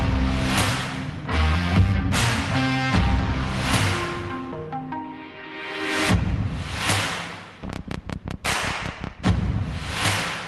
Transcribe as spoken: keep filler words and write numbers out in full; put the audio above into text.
(no speech)